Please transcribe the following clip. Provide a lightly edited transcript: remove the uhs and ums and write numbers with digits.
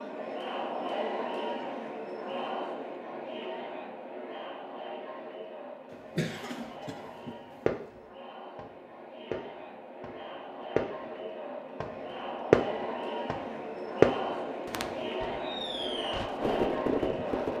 (no speech)